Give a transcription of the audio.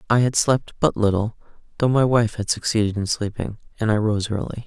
I had slept but little, though my wife had succeeded in sleeping, and I rose early.